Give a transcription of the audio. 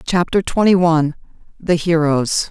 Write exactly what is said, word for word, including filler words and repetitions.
Chapter twenty-one. The Heroes.